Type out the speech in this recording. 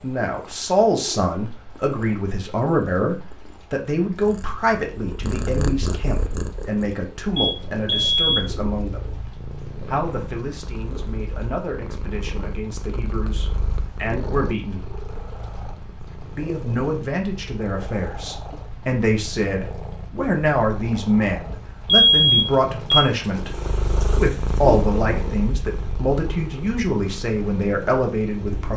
Now Saul's son agreed with his armor-bearer that they would go privately to the enemy's camp and make a tumult and a disturbance among them. How the Philistines made another expedition against the Hebrews, and were beaten. Be of no advantage to their affairs. And they said, Where now are these men? Let them be brought to punishment, with all the like things that multitudes usually say when they are elevated with